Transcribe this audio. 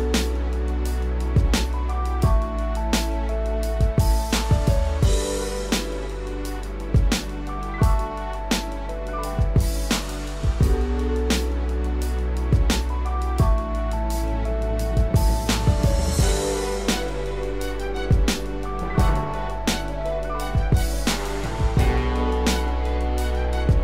(no speech)